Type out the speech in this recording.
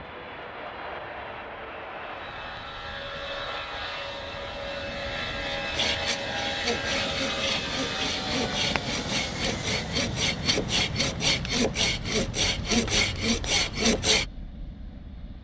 (no speech)